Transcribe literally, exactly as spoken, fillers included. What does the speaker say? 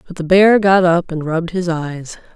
But the bear got up and rubbed his eyes.